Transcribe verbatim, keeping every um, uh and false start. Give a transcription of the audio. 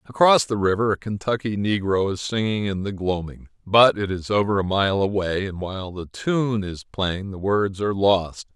Across the river, a Kentucky Negro is singing in the gloaming, but it is over a mile away, and while the tune is playing, the words are lost.